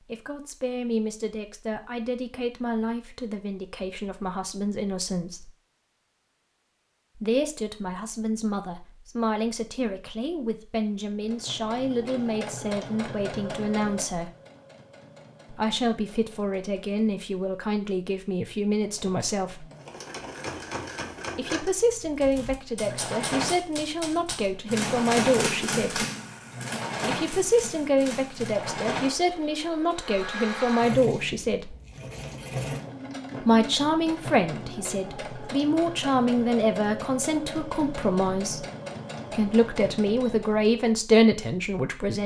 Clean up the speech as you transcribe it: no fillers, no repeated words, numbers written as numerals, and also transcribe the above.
If God spare me, Mr. Dexter, I dedicate my life to the vindication of my husband's innocence." There stood my husband's mother, smiling satirically, with Benjamin's shy little maidservant waiting to announce her. "I shall be fit for it again if you will kindly give me a few minutes to myself." "If you persist in going back to Dexter, you certainly shall not go to him from my door," she said. "If you persist in going back to Dexter, you certainly shall not go to him from my door," she said. "My charming friend," he said, "be more charming than ever, consent to a compromise." Kent looked at me with a grave and stern attention which presented